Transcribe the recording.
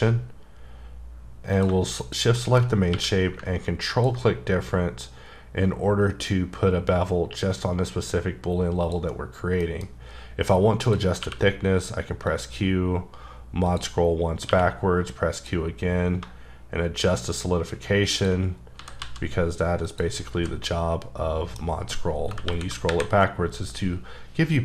and we'll shift select the main shape and control click difference in order to put a bevel just on the specific Boolean level that we're creating. If I want to adjust the thickness, I can press Q, mod scroll once backwards, press Q again, and adjust the solidification, because that is basically the job of mod scroll when you scroll it backwards, is to give you